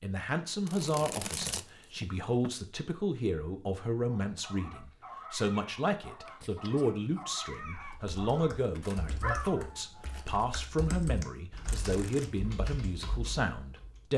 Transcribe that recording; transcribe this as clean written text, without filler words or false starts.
In the handsome hussar officer, she beholds the typical hero of her romance reading, so much like it that Lord Lutestring has long ago gone out of her thoughts, passed from her memory as though he had been but a musical sound.